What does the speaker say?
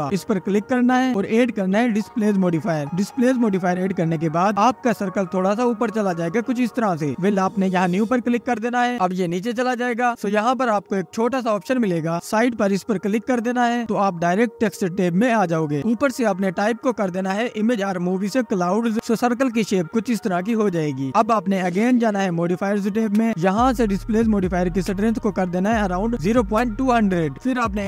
इस पर क्लिक करना है और ऐड करना है displace modifier. Displace modifier add करने के बाद आपका सर्कल थोड़ा सा ऊपर चला जाएगा कुछ इस तरह से। वेल आपने यहाँ न्यू पर क्लिक कर देना है, अब ये नीचे चला जाएगा। तो यहाँ पर आपको एक छोटा सा ऑप्शन मिलेगा साइड पर, इस पर क्लिक कर देना है तो आप डायरेक्ट टेक्स्ट टैब में आ जाओगे। ऊपर से आपने टाइप को कर देना है इमेज आर मूवी से क्लाउड। तो सर्कल की शेप कुछ इस तरह की हो जाएगी। अब आपने अगेन जाना है मॉडिफायर्स टैब में, यहाँ से डिस्प्लेस मॉडिफायर की स्ट्रेंथ को कर देना है अराउंड 0.200। फिर आपने